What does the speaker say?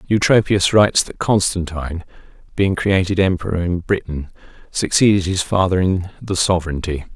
Eutropius writes that Constantine, being created emperor in Britain, succeeded his father in the sovereignty.